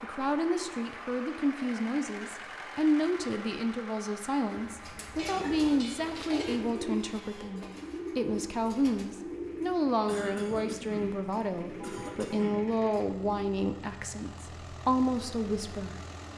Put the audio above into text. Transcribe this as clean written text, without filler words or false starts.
The crowd in the street heard the confused noises and noted the intervals of silence without being exactly able to interpret them. It was Calhoun's, no longer in roistering bravado, but in low, whining accents, almost a whisper.